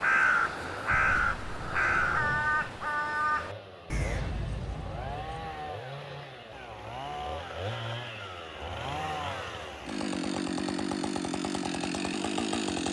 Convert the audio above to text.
(no speech)